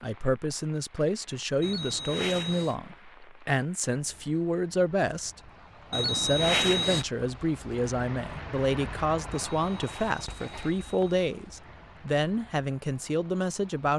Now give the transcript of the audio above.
I purpose in this place to show you the story of Milon, and since few words are best, I will set out the adventure as briefly as I may. The lady caused the swan to fast for 3 full days. Then, having concealed the message about